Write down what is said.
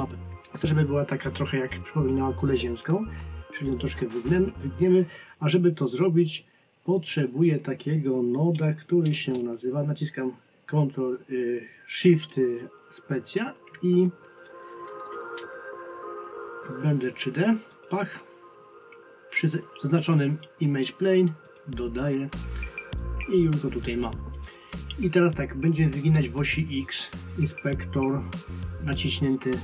Chcę, żeby była taka trochę jak przypominała kulę ziemską, czyli ją troszkę wygniemy, a żeby to zrobić, potrzebuję takiego noda, który się nazywa, naciskam Ctrl Shift Specja i będę 3D, pach, przy zaznaczonym Image Plane dodaję i już go tutaj mam. I teraz tak, będziemy wyginać w osi X, inspektor naciśnięty